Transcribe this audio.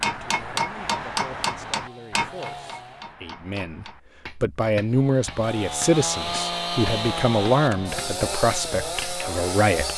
8 men, but by a numerous body of citizens who had become alarmed at the prospect of a riot.